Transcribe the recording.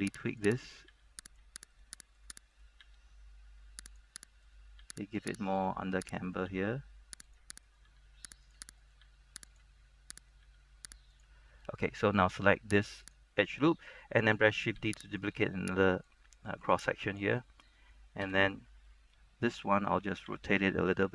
tweak this. They give it more under camber here. Okay, so now select this edge loop and then press Shift D to duplicate another cross section here. And then this one, I'll just rotate it a little bit.